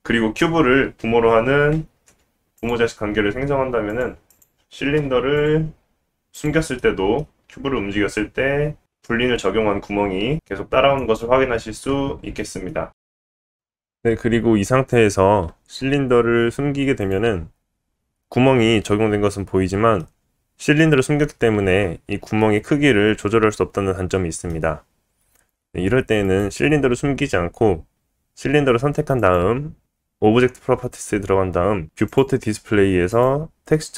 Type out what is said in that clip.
그리고 큐브를 부모로 하는 부모-자식 관계를 생성한다면은 실린더를 숨겼을 때도 큐브를 움직였을 때 불린을 적용한 구멍이 계속 따라오는 것을 확인하실 수 있겠습니다. 네, 그리고 이 상태에서 실린더를 숨기게 되면은 구멍이 적용된 것은 보이지만 실린더를 숨겼기 때문에 이 구멍의 크기를 조절할 수 없다는 단점이 있습니다. 네, 이럴 때에는 실린더를 숨기지 않고 실린더를 선택한 다음 오브젝트 프로퍼티스에 들어간 다음 뷰포트 디스플레이에서 텍스처